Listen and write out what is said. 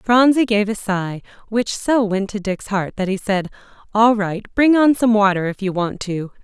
Phronsie gave a sigh, which so went to Dick's heart that he said, "All right, bring on some water if you want to."